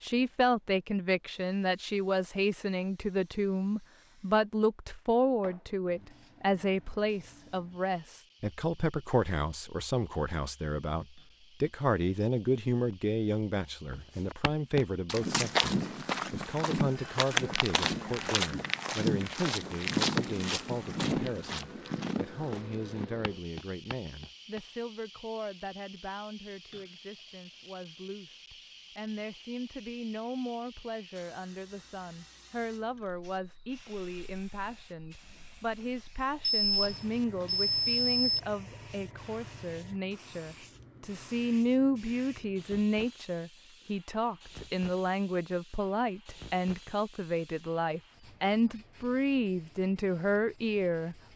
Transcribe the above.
She felt a conviction that she was hastening to the tomb, but looked forward to it as a place of rest. At Culpeper Courthouse, or some courthouse thereabout, Dick Hardy, then a good-humored, gay young bachelor, and the prime favorite of both sexes, was called upon to carve the pig at the court dinner, whether intrinsically or simply in default of comparison. At home he is invariably a great man. The silver cord that had bound her to existence was loosed, and there seemed to be no more pleasure under the sun. Her lover was equally impassioned, but his passion was mingled with feelings of a coarser nature. To see new beauties in nature, he talked in the language of polite and cultivated life, and breathed into her ear